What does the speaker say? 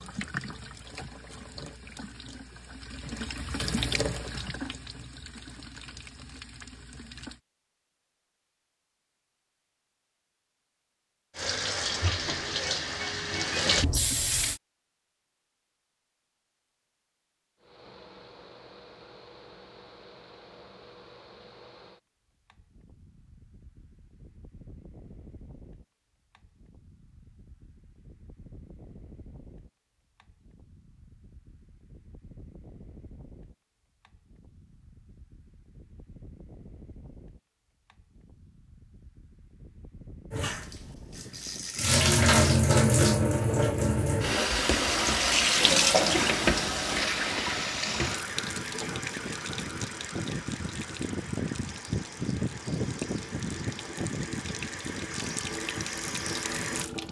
(no speech)